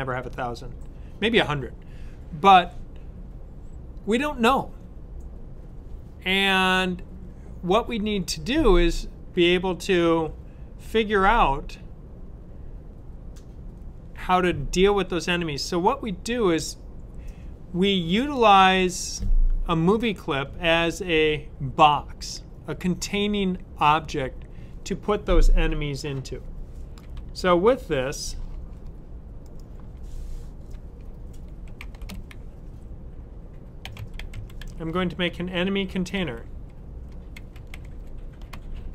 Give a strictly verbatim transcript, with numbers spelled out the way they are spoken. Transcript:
never have a thousand, maybe a hundred, but we don't know. And what we need to do is be able to figure out how to deal with those enemies. So what we do is we utilize a movie clip as a box, a containing object to put those enemies into. So with this, I'm going to make an enemy container.